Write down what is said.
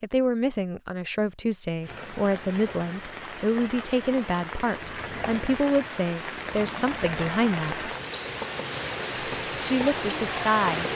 If they were missing on a Shrove Tuesday or at the Mid-Lent, it would be taken in bad part, and people would say, "There's something behind that." She looked at the sky.